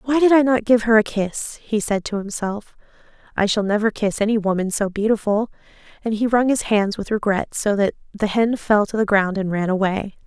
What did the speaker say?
"Why did I not give her a kiss?" he said to himself. "I shall never kiss any woman so beautiful." And he wrung his hands with regret, so that the hen fell to the ground and ran away.